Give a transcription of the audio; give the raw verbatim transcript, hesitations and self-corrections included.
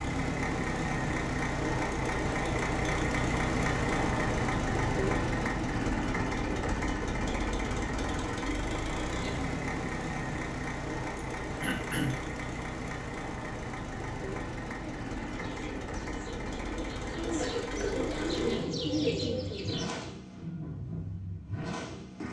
(no speech)